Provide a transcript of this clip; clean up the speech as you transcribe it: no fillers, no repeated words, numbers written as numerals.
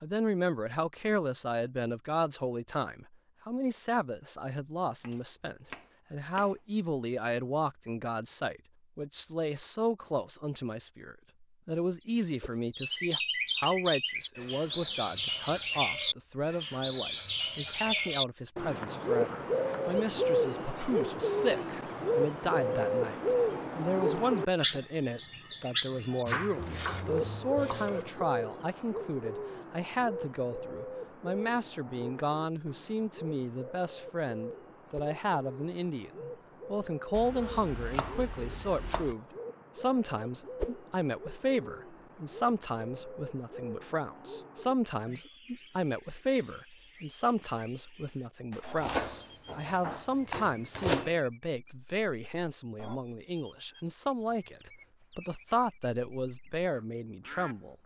I then remembered how careless I had been of God's holy time, how many Sabbaths I had lost and misspent, and how evilly I had walked in God's sight, which lay so close unto my spirit, that it was easy for me to see how righteous it was with God to cut off the thread of my life, and cast me out of his presence forever. My mistress's papoose was sick, and it died that night. And there was one benefit in it, that there was more room. But a sore time of trial, I concluded, I had to go through, my master being gone, who seemed to me the best friend that I had of an Indian, both in cold and hunger, and quickly so it proved. Sometimes I met with favor, and sometimes with nothing but frowns. Sometimes I met with favor, and sometimes with nothing but frowns. I have sometimes seen bear baked very handsomely among the English, and some like it, but the thought that it was bear made me tremble.